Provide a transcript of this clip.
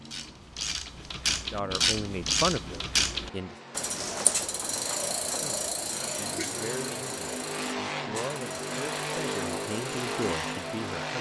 daughter only made fun of me. And